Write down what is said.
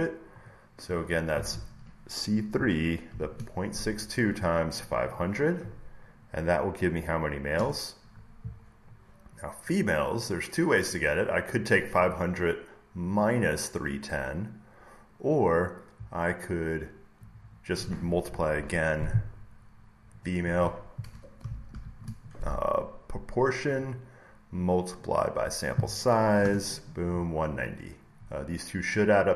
So again, that's C3, the 0.62 times 500, and that will give me how many males? Now females, there's two ways to get it. I could take 500 minus 310, or I could just multiply again female proportion multiplied by sample size, boom, 190. These two should add up